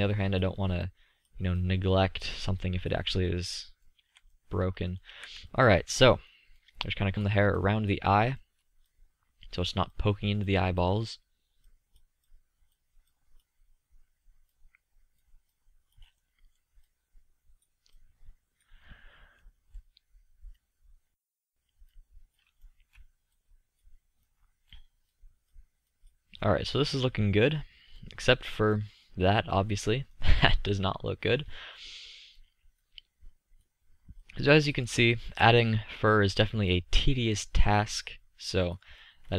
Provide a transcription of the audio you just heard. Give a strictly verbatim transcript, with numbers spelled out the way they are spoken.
the other hand, I don't want to, you know, neglect something if it actually is broken. Alright, so just kind of comb the hair around the eye so it's not poking into the eyeballs. Alright, so this is looking good, except for that, obviously. That does not look good. So as you can see, adding fur is definitely a tedious task, so